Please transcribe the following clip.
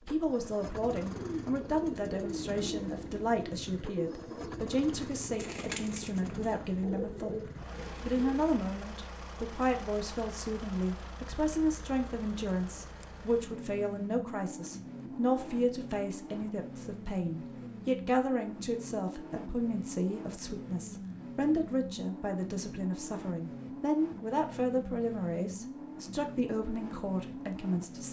People were still applauding, and redoubled their demonstration of delight as she appeared, but Jane took a seat at the instrument without giving them a thought. But in another moment the quiet voice fell soothingly, expressing a strength of endurance which would fail in no crisis, nor fear to face any depth of pain, yet gathering to itself a poignancy of sweetness, rendered richer by the discipline of suffering. Then, without further preliminaries, struck the opening chord and commenced to sing.